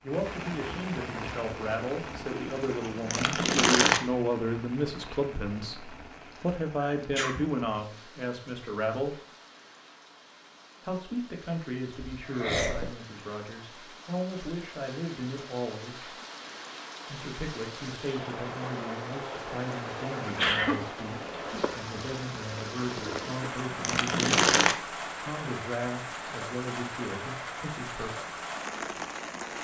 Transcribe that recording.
You ought to be ashamed of yourself, Rattle, said the other little woman, who was no other than Mrs. Clubkins. What have I been a-doing of? asked Mr. Rattle. How sweet the country is, to be sure, sighed Mrs. Rogers. I almost wish I lived in it always. Mr. Pickwick, whose face had got one of those most surprising changes in Rattle's speech, as the dozen who had heard their strong persons speak lately, calmed his wrath as well as he could. This is perfect.